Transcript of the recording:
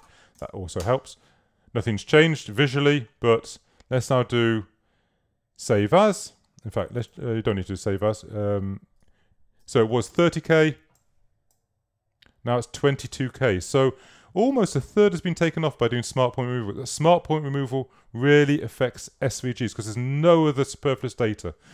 That also helps. Nothing's changed visually, but let's now do save as. In fact, you don't need to save as. So it was 30k. Now it's 22k. So almost a third has been taken off by doing smart point removal. Smart point removal really affects SVGs because there's no other superfluous data.